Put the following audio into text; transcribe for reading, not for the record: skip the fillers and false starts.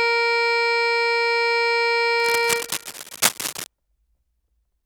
(no speech)